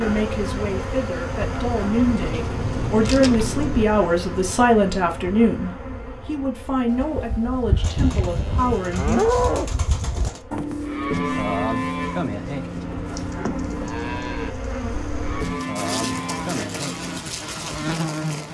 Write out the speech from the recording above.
make his way thither at dull noonday, or during the sleepy hours of the silent afternoon, he would find no acknowledged temple of power and beauty. Come here, hey. Come here, hey.